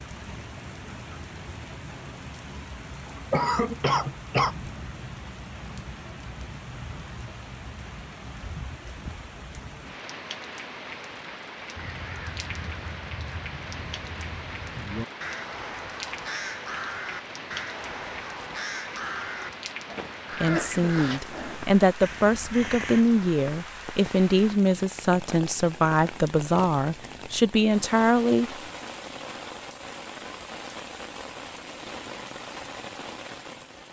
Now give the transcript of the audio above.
And seemed, and that the first week of the new year, if indeed Mrs. Sutton survived the bazaar, should be entirely